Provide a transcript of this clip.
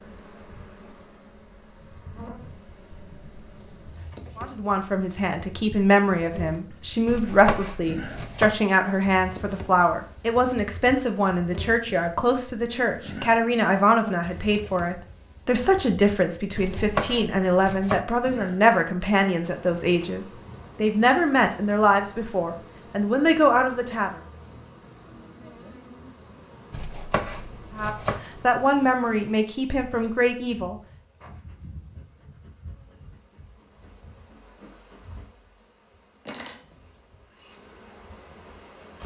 She wanted one from his hand to keep in memory of him. She moved restlessly, stretching out her hands for the flower. It was an expensive one in the churchyard, close to the church. Katerina Ivanovna had paid for it. There's such a difference between 15 and 11 that brothers are never companions at those ages. They've never met in their lives before, and when they go out of the tavern, perhaps that one memory may keep him from great evil.